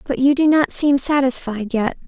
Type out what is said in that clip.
But you do not seem satisfied yet.